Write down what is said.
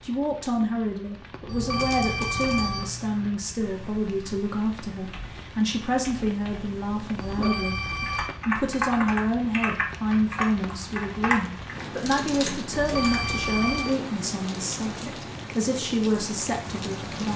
She walked on hurriedly, but was aware that the 2 men were standing still, probably to look after her, and she presently heard them laughing loudly, and put it on her own head, hind foremost, with a grin. But Maggie was determined not to show any weakness on this subject, as if she were susceptible to